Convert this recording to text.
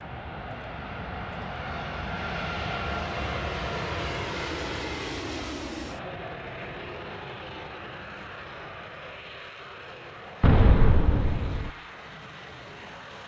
(no speech)